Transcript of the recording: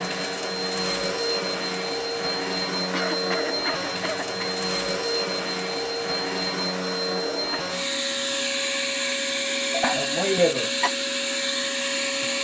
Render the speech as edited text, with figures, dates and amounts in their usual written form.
Muy lejos.